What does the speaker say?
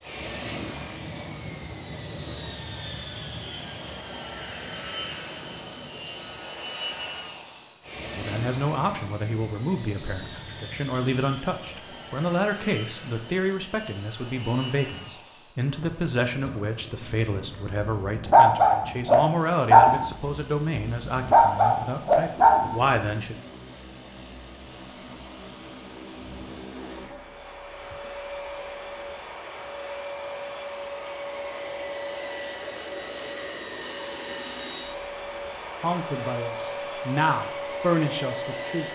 The man has no option whether he will remove the apparent contradiction or leave it untouched, for in the latter case, the theory respecting this would be bonum vacans, into the possession of which the fatalist would have a right to enter and chase all morality out of its supposed domain as occupying it without title. Why then should... Conquered by us, now furnish us with truth.